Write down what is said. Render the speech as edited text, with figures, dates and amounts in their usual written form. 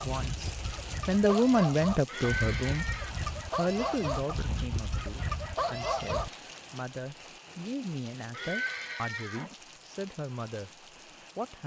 Once, when the woman went up to her room, her little daughter came up to and said, "Mother, give me an apple." "Marjorie," said her mother, "what